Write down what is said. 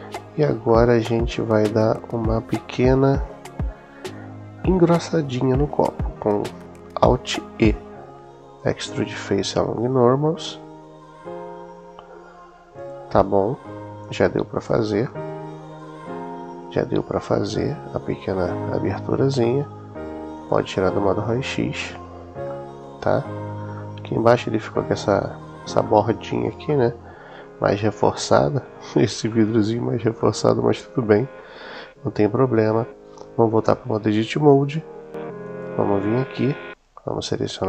E agora a gente vai dar uma pequena engrossadinha no copo com Alt E, Extrude Face Along Normals. Tá bom, já deu para fazer. Já deu para fazer a pequena aberturazinha. Pode tirar do modo raio-x, tá? Aqui embaixo ele ficou com essa bordinha aqui, né? Mais reforçada, esse vidrozinho mais reforçado, mas tudo bem, não tem problema. Vamos voltar para o modo Edit Mode. Vamos vir aqui, vamos selecionar